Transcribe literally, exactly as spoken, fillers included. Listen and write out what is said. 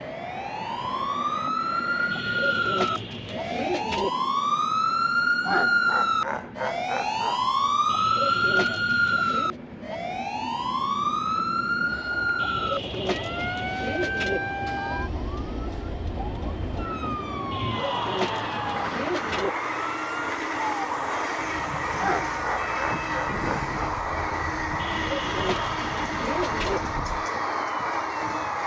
(no speech)